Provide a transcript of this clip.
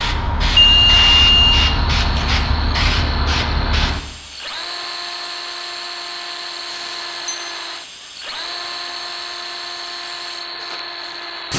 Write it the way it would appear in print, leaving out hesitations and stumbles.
(no speech)